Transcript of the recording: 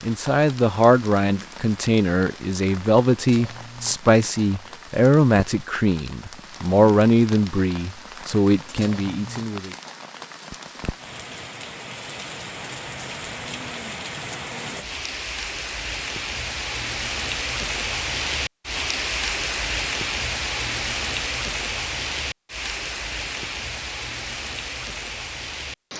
Inside the hard rind container is a velvety, spicy, aromatic cream, more runny than brie, so it can be eaten with a